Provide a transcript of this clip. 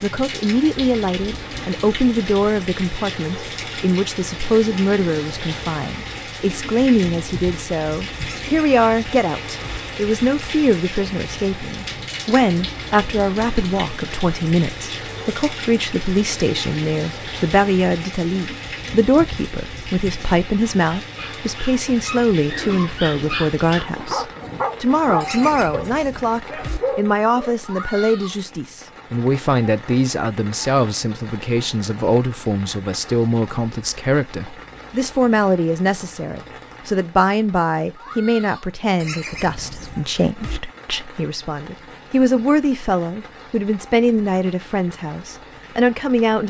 The cook immediately alighted and opened the door of the compartment in which the supposed murderer was confined, exclaiming as he did so, "Here we are, get out!" There was no fear of the prisoner escaping. When, after a rapid walk of 20 minutes, the cook reached the police station near the Barrière d'Italie, the doorkeeper, with his pipe in his mouth, was pacing slowly to and fro before the guardhouse. Tomorrow, at 9 o'clock, in my office in the Palais de Justice. And we find that these are themselves simplifications of older forms of a still more complex character. This formality is necessary, so that by and by he may not pretend that the dust has been changed, he responded. He was a worthy fellow who had been spending the night at a friend's house, and on coming out into